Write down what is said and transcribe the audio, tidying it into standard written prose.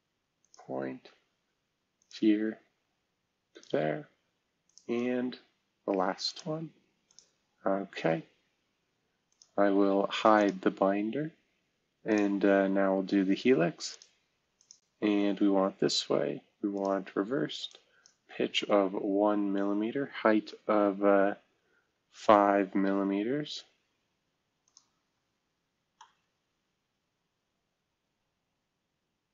point here to there, and the last one. Okay. I will hide the binder, and now we'll do the helix. And we want this way. We want reversed, pitch of 1 millimeter, height of 5 millimeters.